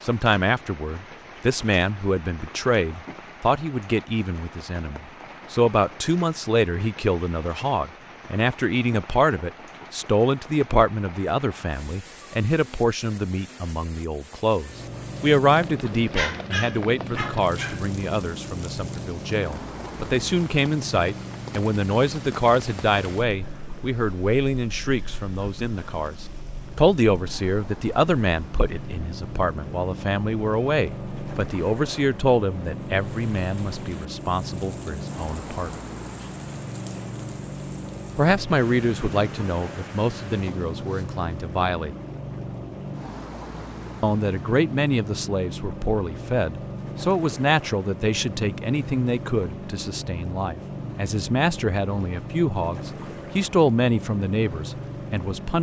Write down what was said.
Sometime afterward, this man who had been betrayed thought he would get even with his enemy. So about 2 months later he killed another hog, and after eating a part of it, stole into the apartment of the other family and hid a portion of the meat among the old clothes. We arrived at the depot and had to wait for the cars to bring the others from the Sumterville jail. But they soon came in sight, and when the noise of the cars had died away, we heard wailing and shrieks from those in the cars. Told the overseer that the other man put it in his apartment while the family were away, but the overseer told him that every man must be responsible for his own apartment. Perhaps my readers would like to know if most of the Negroes were inclined to violate. That a great many of the slaves were poorly fed, so it was natural that they should take anything they could to sustain life. As his master had only a few hogs, he stole many from the neighbors and was punished